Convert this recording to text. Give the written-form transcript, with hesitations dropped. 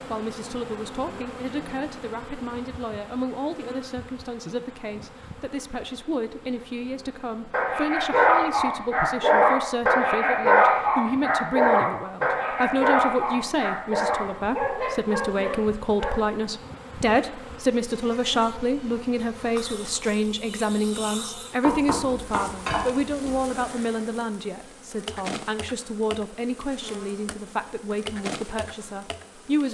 While Mrs. Tulliver was talking, it had occurred to the rapid-minded lawyer, among all the other circumstances of the case, that this purchase would, in a few years to come, furnish a highly suitable position for a certain favourite lord whom he meant to bring on in the world. "I've no doubt of what you say, Mrs. Tulliver," said Mr. Wakem with cold politeness. "Dead?" said Mr. Tulliver sharply, looking in her face with a strange, examining glance. "Everything is sold, father, but we don't know all about the mill and the land yet," said Tom, anxious to ward off any question leading to the fact that Wakem was the purchaser. "You as